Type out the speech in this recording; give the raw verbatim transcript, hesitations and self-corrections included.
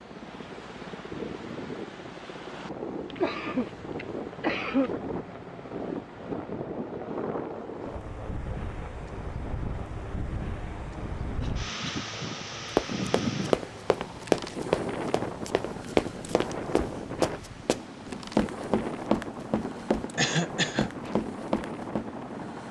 (no speech)